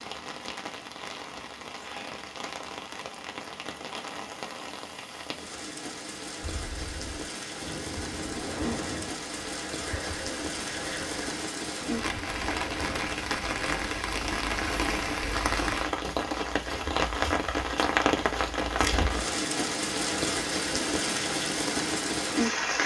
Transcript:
(no speech)